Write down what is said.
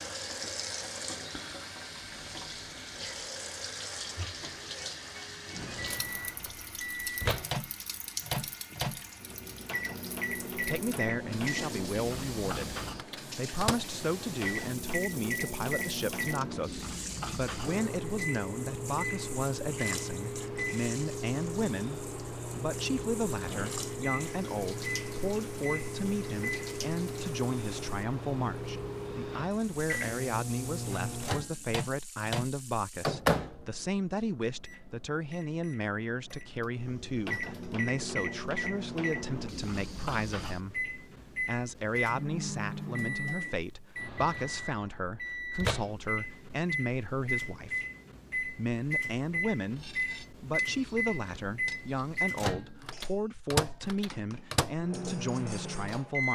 Take me there, and you shall be well rewarded. They promised so to do, and told me to pilot the ship to Naxos. But when it was known that Bacchus was advancing, men and women, but chiefly the latter, young and old, poured forth to meet him and to join his triumphal march. The island where Ariadne was left was the favorite island of Bacchus, the same that he wished the Tyrrhenian mariners to carry him to, when they so treacherously attempted to make prize of him. As Ariadne sat lamenting her fate, Bacchus found her, consoled her, and made her his wife. Men and women, but chiefly the latter, young and old, poured forth to meet him and to join his triumphal march.